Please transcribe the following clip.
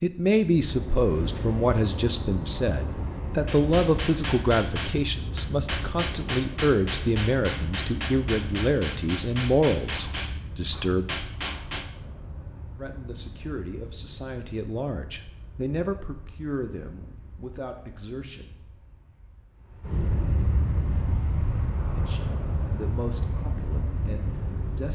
It may be supposed from what has just been said that the love of physical gratifications must constantly urge the Americans to irregularities in morals, disturb, threaten the security of society at large. They never procure them without exertion. The most opulent and